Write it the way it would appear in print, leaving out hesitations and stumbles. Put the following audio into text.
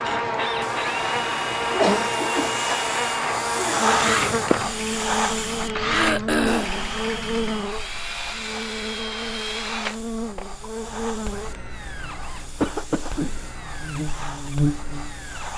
(no speech)